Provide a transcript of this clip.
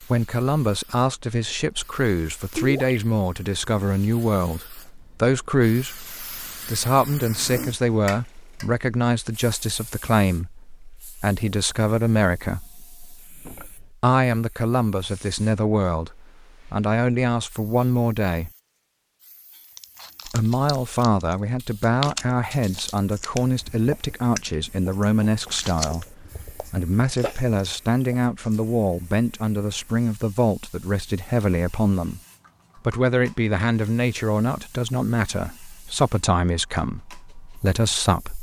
When Columbus asked of his ship's crews for 3 days more to discover a new world, those crews, disheartened and sick as they were, recognized the justice of the claim, and he discovered America. I am the Columbus of this nether world, and I only ask for 1 more day. A mile farther we had to bow our heads under corniced elliptic arches in the Romanesque style, and massive pillars standing out from the wall bent under the spring of the vault that rested heavily upon them. But whether it be the hand of nature or not does not matter. Supper time is come. Let us sup.